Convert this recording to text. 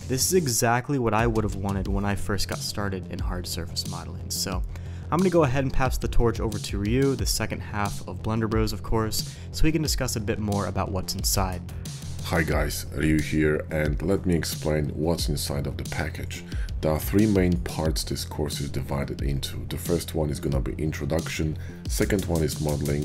This is exactly what I would have wanted when I first got started in hard surface modeling. So I'm going to go ahead and pass the torch over to Ryu, the second half of Blender Bros of course, so he can discuss a bit more about what's inside. Hi guys, Ryu here, and let me explain what's inside of the package. There are three main parts this course is divided into. The first one is gonna be introduction, second one is modeling,